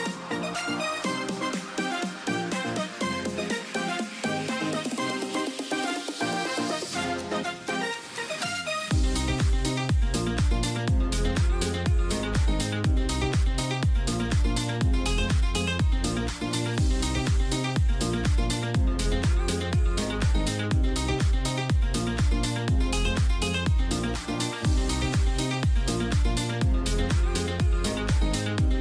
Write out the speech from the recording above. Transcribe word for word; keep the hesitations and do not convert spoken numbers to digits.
(no speech)